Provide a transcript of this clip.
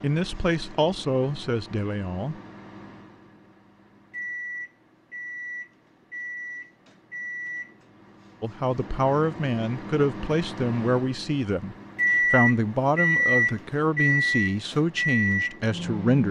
In this place also, says De Leon, how the power of man could have placed them where we see them, found the bottom of the Caribbean Sea so changed as to render